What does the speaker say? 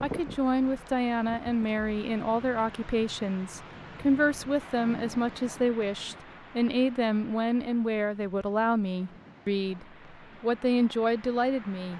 I could join with Diana and Mary in all their occupations, converse with them as much as they wished, and aid them when and where they would allow me. Read. What they enjoyed delighted me,